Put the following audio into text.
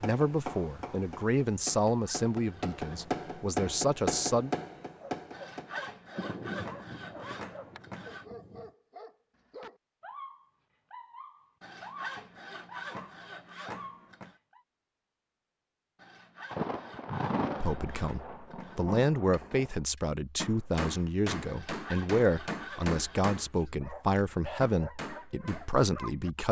Never before, in a grave and solemn assembly of deacons, was there such a sudden... Pope had come. The land where a faith had sprouted 2,000 years ago, and where, unless God spoke in fire from heaven, it would presently be cut